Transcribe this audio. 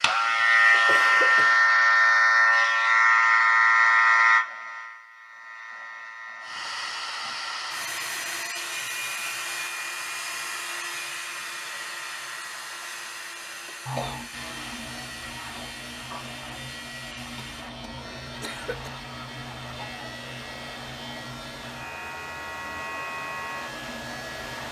(no speech)